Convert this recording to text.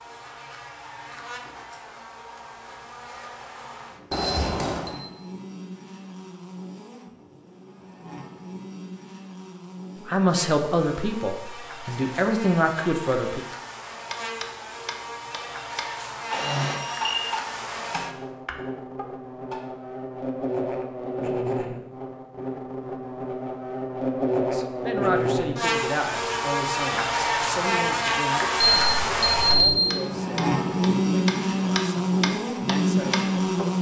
I must help other people and do everything I could for other people. Ben Rogers said he couldn't get out early Sundays, so he wanted to bring all the girls said, "Wait, one Sunday," and that settled it.